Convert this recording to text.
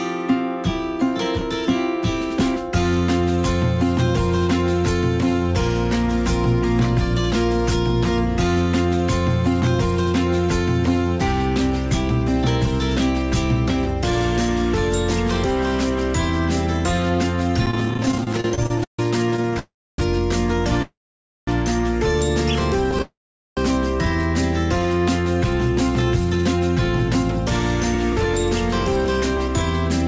(no speech)